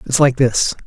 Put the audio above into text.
It's like this.